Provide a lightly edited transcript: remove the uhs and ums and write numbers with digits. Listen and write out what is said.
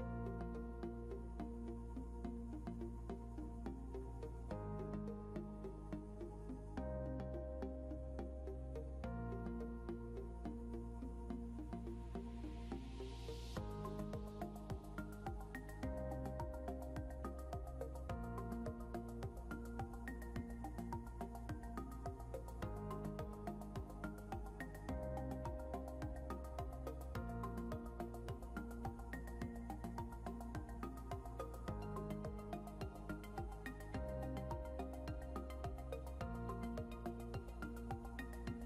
(no speech)